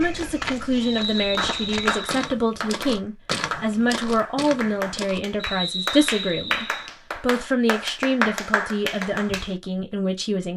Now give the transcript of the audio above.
much as the conclusion of the marriage treaty was acceptable to the king, as much were all the military enterprises disagreeable, both from the extreme difficulty of the undertaking in which he was engaged